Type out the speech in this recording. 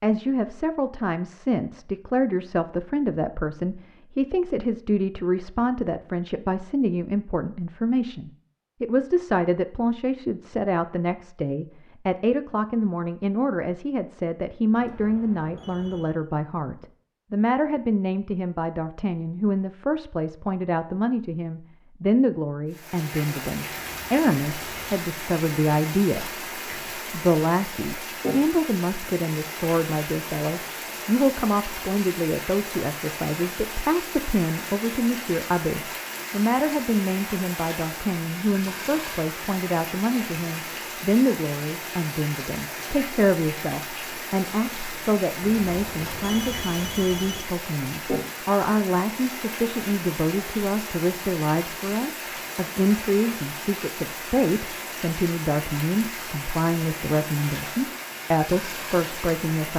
As you have several times since declared yourself the friend of that person, he thinks it his duty to respond to that friendship by sending you important information. It was decided that Planchet should set out the next day at 8 o'clock in the morning, in order, as he had said, that he might during the night learn the letter by heart. The matter had been named to him by D'Artagnan, who in the first place pointed out the money to him, then the glory, and then the bench. Aramis had discovered the idea. The lackey, handle the musket and the sword, my dear fellow. You will come off splendidly at those two exercises, but pass the pen over to Monsieur Abbé. The matter had been named to him by D'Artagnan, who in the first place pointed out the money to him, then the glory, and then the bench. Take care of yourself, and act so that we may from time to time hear you spoken of. Are our lackeys sufficiently devoted to us to risk their lives for us? Of intrigues and secrets of state, continued D'Artagnan, complying with the recommendation. Athos, first breaking the